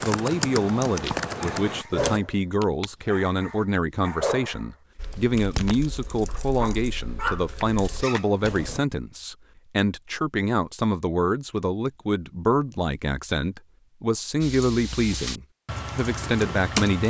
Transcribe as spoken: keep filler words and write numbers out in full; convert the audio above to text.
The labial melody with which the Typee girls carry on an ordinary conversation, giving a musical prolongation to the final syllable of every sentence, and chirping out some of the words with a liquid bird-like accent, was singularly pleasing. Have extended back many